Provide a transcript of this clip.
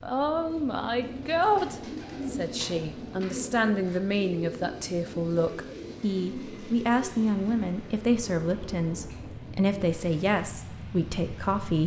Oh my God, said she, understanding the meaning of that tearful look. We ask the young women if they serve Liptons, and if they say yes, we take coffee.